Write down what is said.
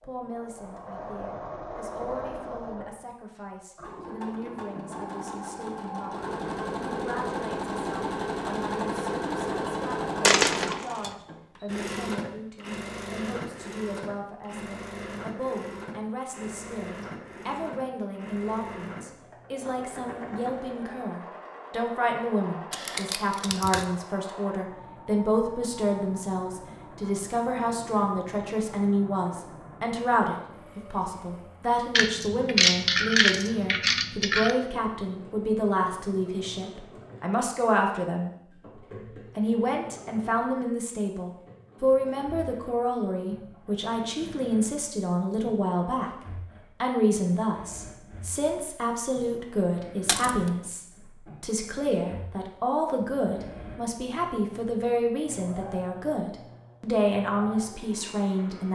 Poor Millicent, I fear, has already fallen a sacrifice to the maneuverings of this mistaken mob, who congratulates herself on having so satisfactorily discharged her maternal duty, and hopes to do as well for Esther. A bold and restless spirit, ever wrangling in lawsuits, is like some yelping cur. "Don't frighten the women," was Captain Harding's first order. Then both bestirred themselves to discover how strong the treacherous enemy was, and to rout it, if possible. That in which the women were lingered near, for the brave captain would be the last to leave his ship. "I must go after them." And he went and found them in the stable. For remember the corollary which I chiefly insisted on a little while back, and reasoned thus: since absolute good is happiness, 'tis clear that all the good must be happy for the very reason that they are good. Day and ominous peace reigned in